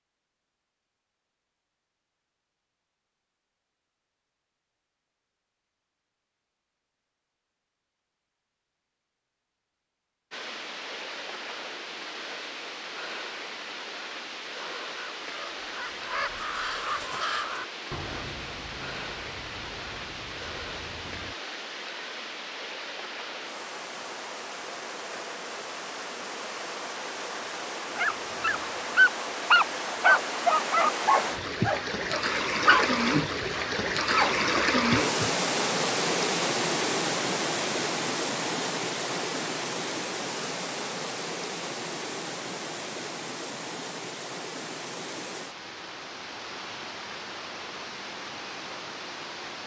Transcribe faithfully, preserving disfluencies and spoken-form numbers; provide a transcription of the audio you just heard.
(no speech)